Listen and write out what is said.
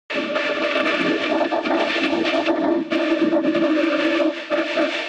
(no speech)